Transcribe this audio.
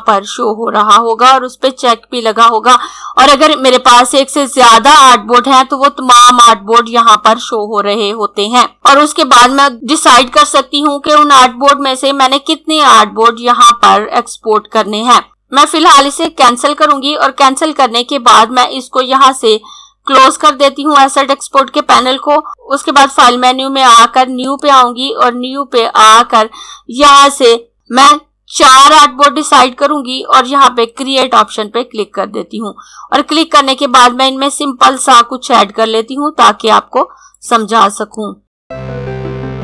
पर शो हो रहा होगा और उस पर चेक भी लगा होगा। और अगर मेरे पास एक से ज्यादा आर्टबोर्ड है तो वो तमाम आर्टबोर्ड यहाँ पर शो हो रहे होते हैं। और उसके बाद मैं डिसाइड कर सकती हूँ कि उन आर्टबोर्ड में से मैंने कितने आर्टबोर्ड यहाँ पर एक्सपोर्ट करने हैं। मैं फिलहाल इसे कैंसिल करूंगी और कैंसिल करने के बाद मैं इसको यहाँ से क्लोज कर देती हूँ एसेट एक्सपोर्ट के पैनल को। उसके बाद फाइल मेन्यू में आकर न्यू पे आऊंगी और न्यू पे आकर यहाँ से मैं 4 आर्टबोर्ड डिसाइड करूंगी और यहाँ पे क्रिएट ऑप्शन पे क्लिक कर देती हूँ। और क्लिक करने के बाद मैं इनमें सिंपल सा कुछ ऐड कर लेती हूँ ताकि आपको समझा सकूं।